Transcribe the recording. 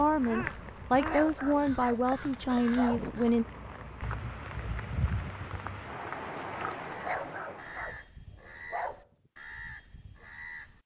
garments like those worn by wealthy Chinese when in